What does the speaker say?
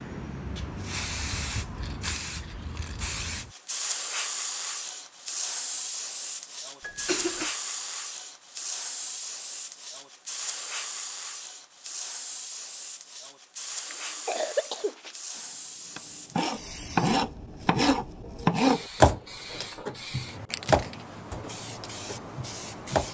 (no speech)